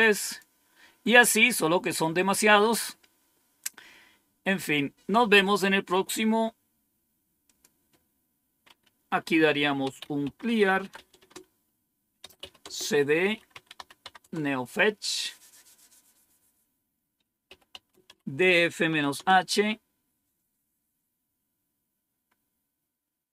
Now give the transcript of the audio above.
Y así, solo que son demasiados. En fin, nos vemos en el próximo. Aquí daríamos un clear. cd neofetch df-h